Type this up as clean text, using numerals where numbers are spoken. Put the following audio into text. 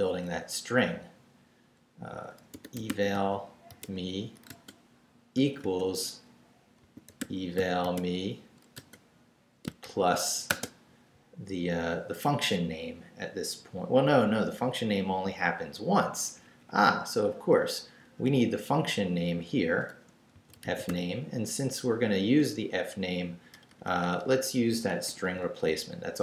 building that string. Eval me equals eval me plus the function name at this point. Well, no, the function name only happens once. So of course we need the function name here, fname, and since we're going to use the fname, let's use that string replacement. That's